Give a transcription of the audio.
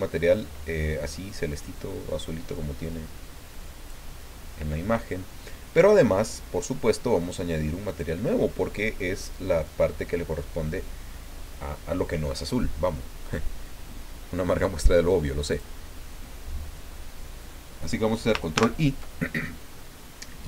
material así celestito, azulito, como tiene en la imagen. Pero además, por supuesto, vamos a añadir un material nuevo, porque es la parte que le corresponde a lo que no es azul. Vamos, una amarga muestra de lo obvio, lo sé. Así que vamos a hacer control I